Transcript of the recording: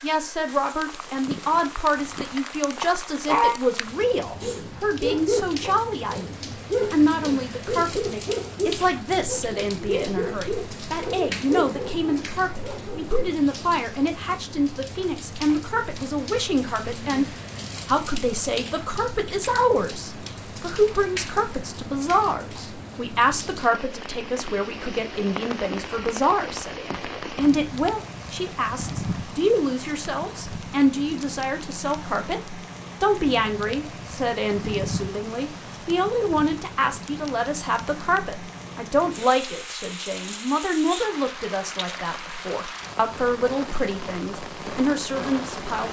"Yes," said Robert, "and the odd part is that you feel just as if it was real—her being so jolly, I mean. And not only the carpet making—" "It's like this," said Anthea in a hurry. "That egg, you know, that came in the carpet. We put it in the fire, and it hatched into the phoenix, and the carpet was a wishing carpet, and, how could they say, 'The carpet is ours'? For who brings carpets to bazaars?" "We asked the carpet to take us where we could get Indian things for bazaars," said Anthea. "And it will. She asks, 'Do you lose yourselves, and do you desire to sell carpet?'" "Don't be angry," said Anthea soothingly. "We only wanted to ask you to let us have the carpet." "I don't like it," said Jane. "Mother never looked at us like that before, about their little pretty things, and her servants piled